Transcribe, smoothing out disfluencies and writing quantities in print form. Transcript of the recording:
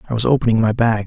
I was opening my bag.